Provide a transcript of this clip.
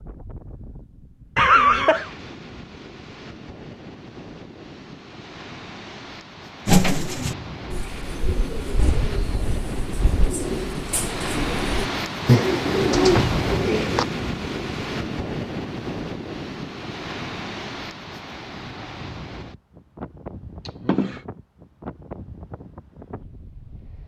(no speech)